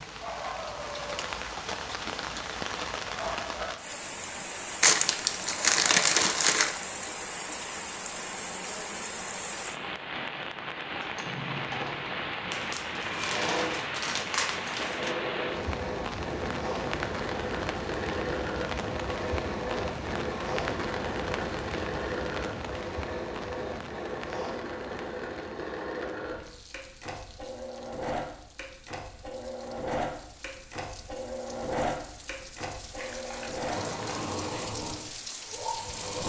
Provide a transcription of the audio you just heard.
(no speech)